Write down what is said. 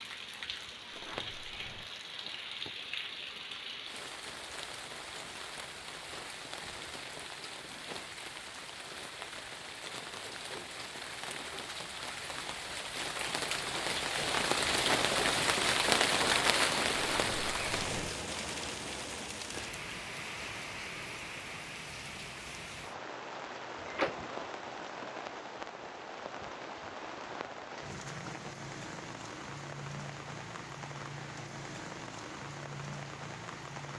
(no speech)